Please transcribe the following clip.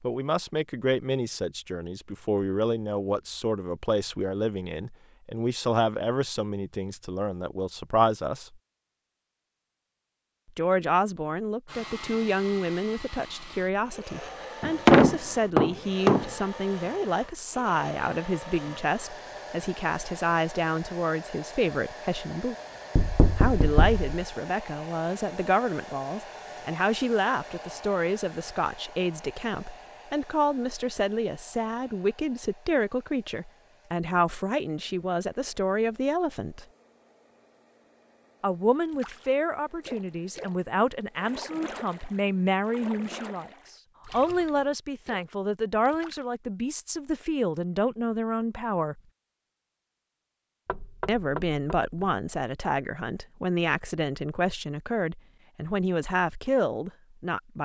But we must make a great many such journeys before we really know what sort of a place we are living in, and we shall have ever so many things to learn that will surprise us." George Osborne looked at the two young women with a touched curiosity, and Joseph Sedley heaved something very like a sigh out of his big chest as he cast his eyes down towards his favourite Hessian boot. How delighted Miss Rebecca was at the government balls, and how she laughed at the stories of the Scotch aides-de-camp, and called Mr. Sedley a sad, wicked, satirical creature, and how frightened she was at the story of the elephant. "A woman with fair opportunities and without an absolute hump may marry whom she likes. Only let us be thankful that the darlings are like the beasts of the field and don't know their own power." Never been but once at a tiger hunt, when the accident in question occurred, and when he was half killed, not by